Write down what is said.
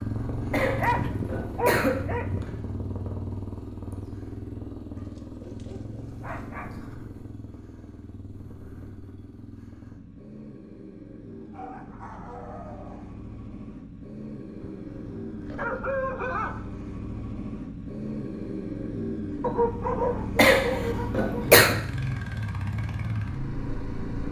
(no speech)